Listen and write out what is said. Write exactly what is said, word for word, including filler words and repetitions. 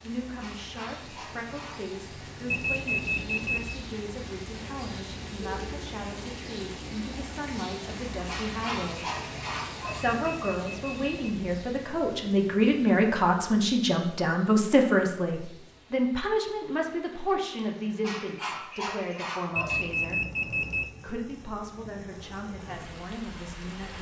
Newcomb's sharp, freckled face, it was plainer to the interested gaze of Lucy Helen as she came out of the shadow of the trees into the sunlight of the dusty highway. Several girls were waiting here for the coach, and they greeted Mary Cox when she jumped down vociferously. "Then punishment must be the portion of these infants," declared the foremost hazer. Could it be possible that her chum had had warning of this midnight